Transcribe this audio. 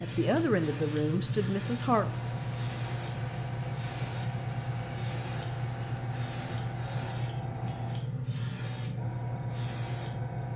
At the other end of the room stood Mrs. Hartley.